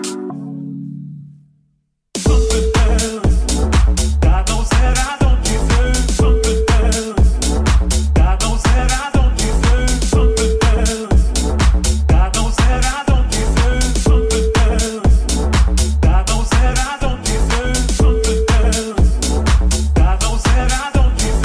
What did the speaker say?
(no speech)